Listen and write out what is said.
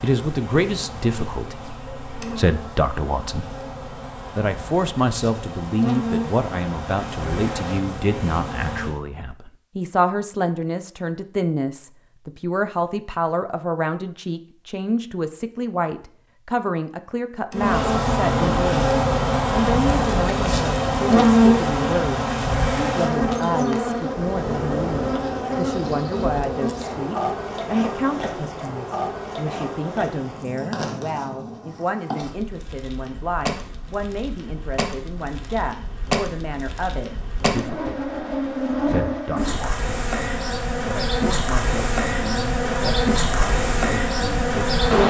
"It is with the greatest difficulty," said Dr. Watson, "that I force myself to believe that what I am about to relate to you did not actually happen." He saw her slenderness turn to thinness, the pure healthy pallor of her rounded cheek change to a sickly white, covering a clear-cut mask set in gold, and then he ignored her without speaking a word. Yet her eyes speak more than her name. Does she wonder why I don't speak? And the counter questions. Will she think I don't care? Well, if one isn't interested in one's life, one may be interested in one's death, or the manner of it. "Difficult," said Dr. Watson. "But I force myself to believe that what I am about to relate to you did not